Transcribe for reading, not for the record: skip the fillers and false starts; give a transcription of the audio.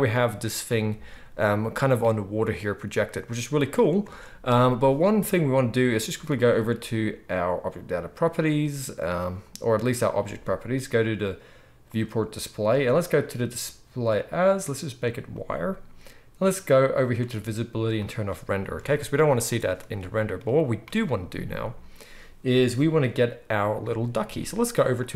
We have this thing kind of on the water here projected, which is really cool. But one thing we want to do is just quickly go over to our object data properties, or at least our object properties, go to the viewport display, and let's go to the display as, let's just make it wire. And let's go over here to the visibility and turn off render, okay? Because we don't want to see that in the render. But what we do want to do now is we want to get our little ducky. So let's go over to